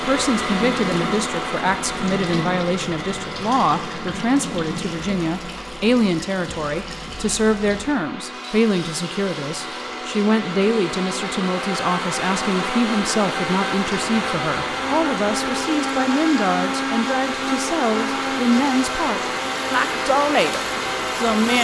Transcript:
Persons convicted in the district for acts committed in violation of district law were transported to Virginia, alien territory, to serve their terms. Failing to secure this, she went daily to Mr. Tumulty's office asking if he himself would not intercede for her. All of us were seized by men guards and dragged to cells in Men's Park. Like a tornado. Some men